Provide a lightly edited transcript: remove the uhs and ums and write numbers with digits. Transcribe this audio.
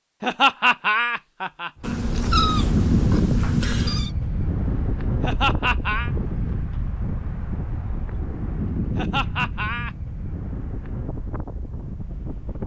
(no speech)